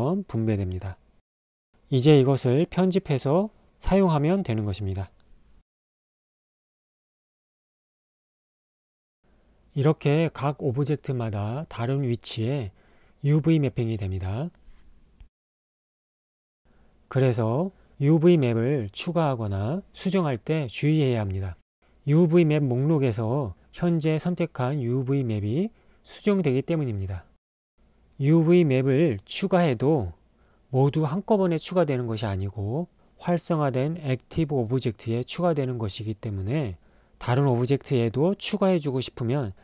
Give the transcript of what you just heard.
분배됩니다. 이제 이것을 편집해서 사용하면 되는 것입니다. 이렇게 각 오브젝트마다 다른 위치에 UV 매핑이 됩니다. 그래서 UV 맵을 추가하거나 수정할 때 주의해야 합니다. UV 맵 목록에서 현재 선택한 UV 맵이 수정되기 때문입니다. UV 맵을 추가해도 모두 한꺼번에 추가되는 것이 아니고 활성화된 액티브 오브젝트에 추가되는 것이기 때문에 다른 오브젝트에도 추가해주고 싶으면